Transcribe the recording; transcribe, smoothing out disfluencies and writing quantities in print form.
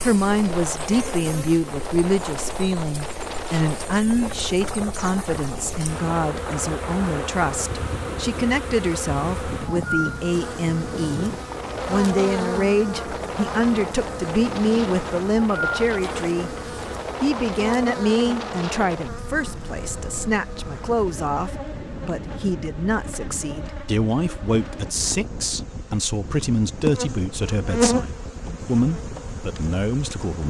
Her mind was deeply imbued with religious feeling and an unshaken confidence in God as her only trust. She connected herself with the AME. One day in a rage, he undertook to beat me with the limb of a cherry tree. He began at me and tried in first place to snatch my clothes off, but he did not succeed. Dear wife woke at 6 and saw Prettyman's dirty boots at her bedside. Woman, but no Mr. Caudle